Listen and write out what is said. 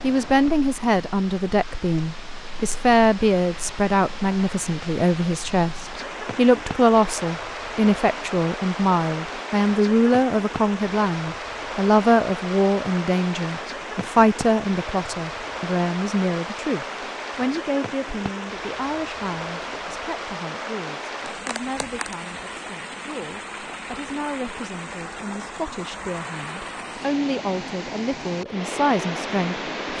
He was bending his head under the deck beam, his fair beard spread out magnificently over his chest. He looked colossal, ineffectual and mild. I am the ruler of a conquered land, a lover of war and danger, a fighter and a plotter. Graham was nearer the truth when he gave the opinion that the Irish hound has kept to hunt wolves, has never become extinct at all, but is now represented in the Scottish deerhound, only altered a little in size and strength